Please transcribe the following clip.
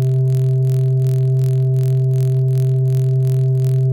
(no speech)